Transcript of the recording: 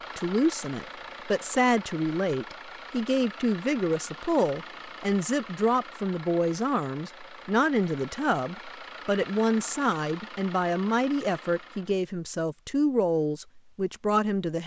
to loosen it, but sad to relate, he gave too vigorous a pull, and Zip dropped from the boy's arms, not into the tub, but at one side, and by a mighty effort he gave himself 2 rolls which brought him to the